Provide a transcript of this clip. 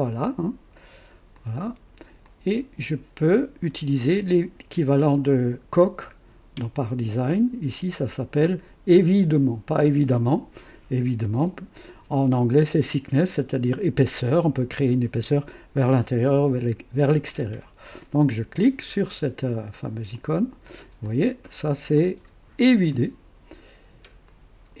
Voilà, hein, voilà. Et je peux utiliser l'équivalent de coq dans Par Design. Ici, ça s'appelle évidemment, pas évidemment. Évidemment, en anglais, c'est thickness, c'est-à-dire épaisseur. On peut créer une épaisseur vers l'intérieur, vers l'extérieur. Donc, je clique sur cette fameuse icône. Vous voyez, ça c'est évidé.